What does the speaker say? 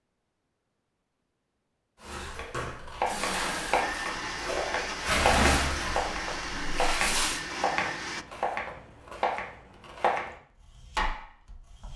(no speech)